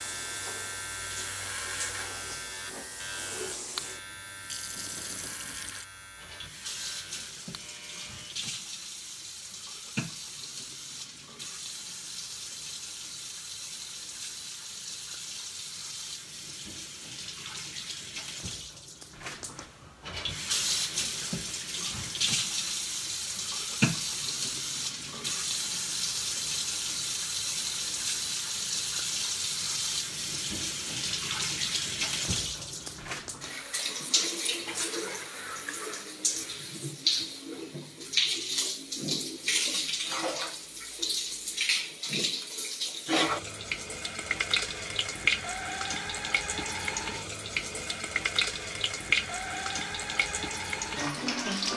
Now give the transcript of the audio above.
(no speech)